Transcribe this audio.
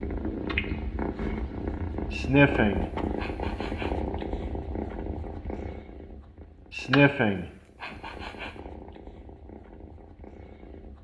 Sniffing. Sniffing.